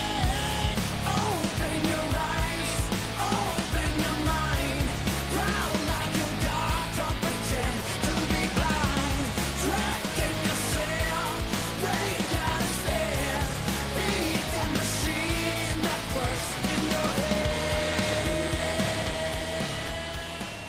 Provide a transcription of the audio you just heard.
(no speech)